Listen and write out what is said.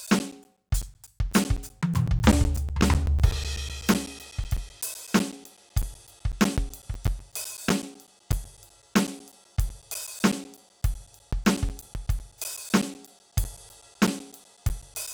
(no speech)